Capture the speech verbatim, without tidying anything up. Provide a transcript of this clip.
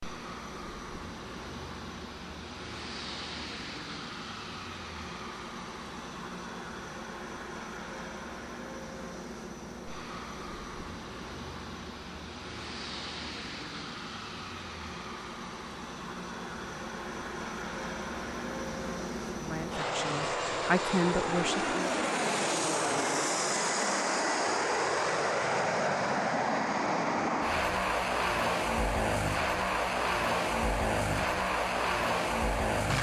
I can but worship you.